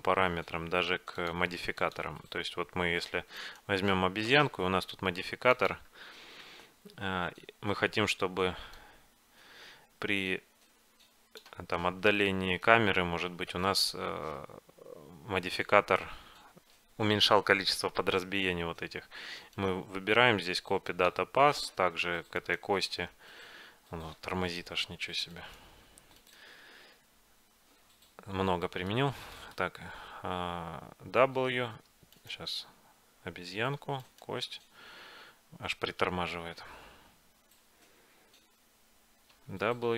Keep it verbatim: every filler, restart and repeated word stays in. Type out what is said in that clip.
параметрам, даже к модификаторам. То есть вот мы, если возьмем обезьянку, у нас тут модификатор, мы хотим, чтобы при там отдалении камеры, может быть, у нас модификатор уменьшал количество подразбиений вот этих. Мы выбираем здесь Copy Data Path, также к этой кости. Он тормозит аж, ничего себе. Много применил. Так, W, сейчас обезьянку, кость, аж притормаживает. W.